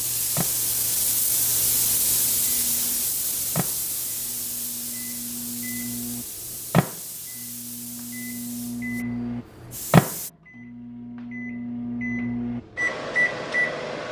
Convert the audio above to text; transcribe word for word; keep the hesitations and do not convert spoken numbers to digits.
(no speech)